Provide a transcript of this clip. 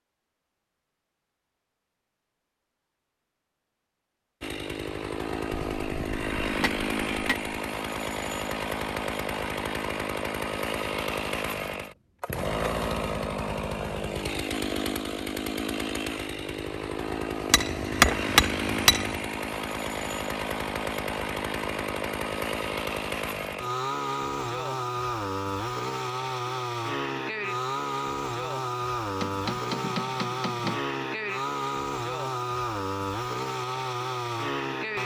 (no speech)